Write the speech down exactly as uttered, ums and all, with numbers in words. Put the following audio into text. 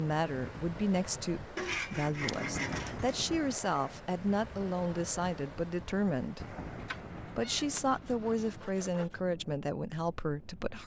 matter would be next to valueless, that she herself had not alone decided but determined. But she sought the words of praise and encouragement that would help her to put